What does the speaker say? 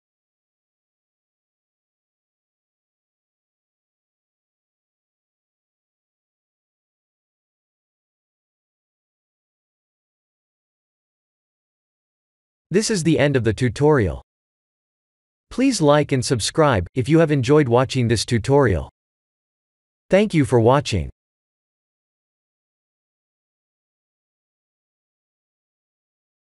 This is the end of the tutorial. Please like and subscribe if you have enjoyed watching this tutorial. Thank you for watching.